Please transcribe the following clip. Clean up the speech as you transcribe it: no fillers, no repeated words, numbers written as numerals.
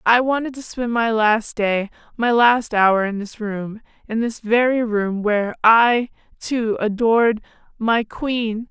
I wanted to spend my last day, my last hour in this room, in this very room where I, too, adored my queen,